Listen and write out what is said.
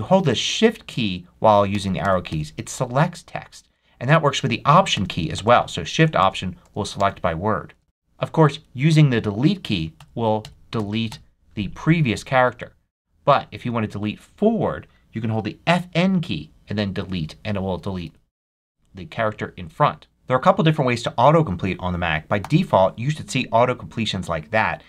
hold the Shift key while using the arrow keys, it selects text. And that works with the Option key as well. So Shift Option will select by word. Of course, using the Delete key will delete the previous character. But if you want to delete forward, you can hold the FN key and then delete, and it will delete the character in front. There are a couple different ways to autocomplete on the Mac. By default you should see auto completions like that.